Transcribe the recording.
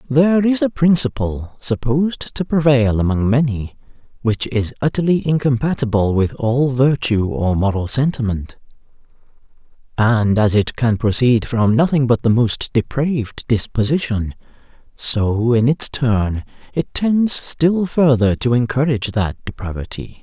There is a principle supposed to prevail among many, which is utterly incompatible with all virtue or moral sentiment. And as it can proceed from nothing but the most depraved disposition, so in its turn it tends still further to encourage that depravity.